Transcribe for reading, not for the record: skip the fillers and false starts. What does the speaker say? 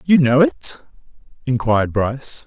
"You know it?" inquired Bryce.